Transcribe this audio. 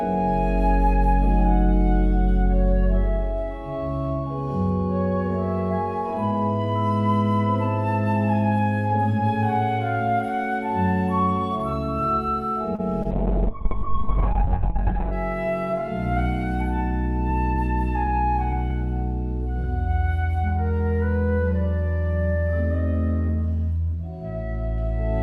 (no speech)